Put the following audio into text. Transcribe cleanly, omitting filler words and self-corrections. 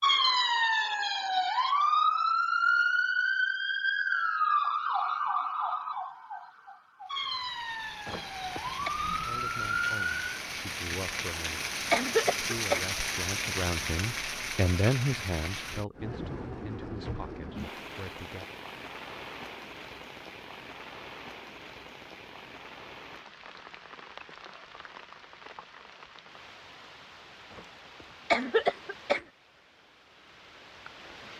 Around him, and then his hand fell instantly into his pocket, where it began.